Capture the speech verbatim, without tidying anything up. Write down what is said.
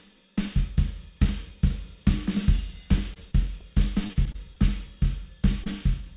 (no speech)